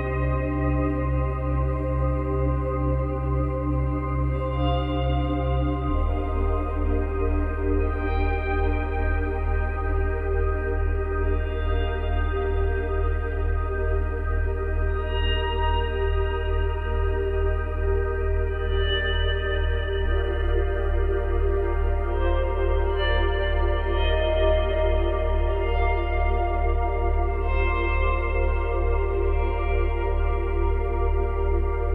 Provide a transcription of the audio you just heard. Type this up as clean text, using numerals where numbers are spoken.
(no speech)